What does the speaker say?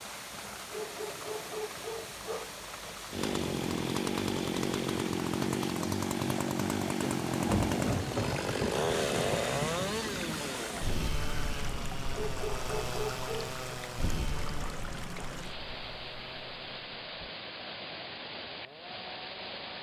(no speech)